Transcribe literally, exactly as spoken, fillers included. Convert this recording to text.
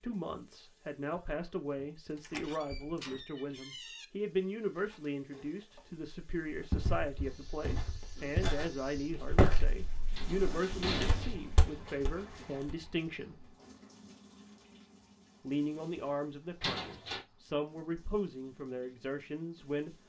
Two months had now passed away since the arrival of Mister Wyndham. He had been universally introduced to the superior society of the place, and, as I need hardly say, universally received with favor and distinction. Leaning on the arms of their partners, some were reposing from their exertions when,